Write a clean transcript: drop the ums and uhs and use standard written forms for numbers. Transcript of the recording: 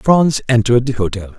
Franz entered the hotel.